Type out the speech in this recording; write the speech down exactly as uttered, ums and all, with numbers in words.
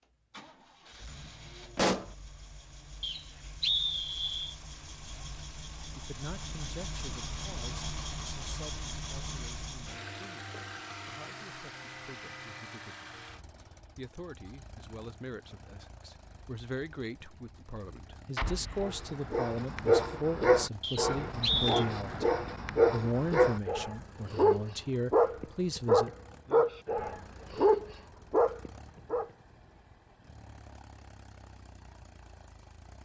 We could not conjecture the cause of so sudden alteration in their behavior. How the effect of progress is depicted. The authority as well as merits of Essex were very great with the Parliament. His discourse to the Parliament was full of simplicity and cordiality. For more information or to volunteer, please visit